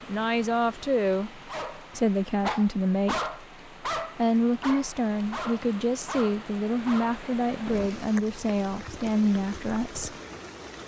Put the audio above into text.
"Nigh off, too," said the captain to the mate; and looking astern, we could just see the little hermaphrodite brig under sail, standing after us.